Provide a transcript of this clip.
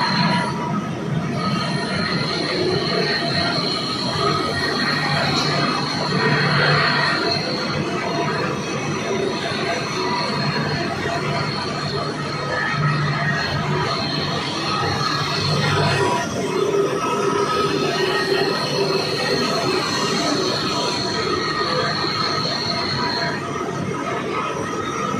(no speech)